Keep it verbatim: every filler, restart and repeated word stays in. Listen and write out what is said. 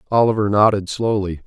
Oliver nodded slowly.